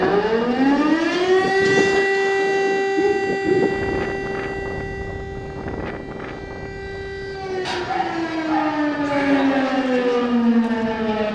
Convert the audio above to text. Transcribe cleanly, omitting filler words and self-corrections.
(no speech)